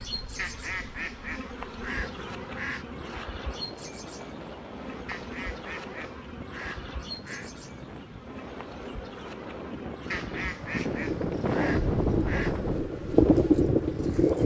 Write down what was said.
(no speech)